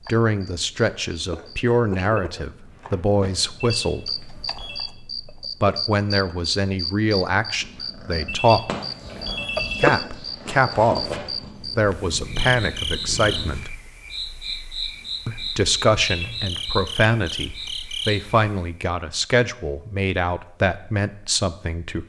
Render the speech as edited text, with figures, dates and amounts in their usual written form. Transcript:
During the stretches of pure narrative, the boys whistled. But when there was any real action, they talked. Cap off. There was a panic of excitement, discussion, and profanity. They finally got a schedule made out that meant something to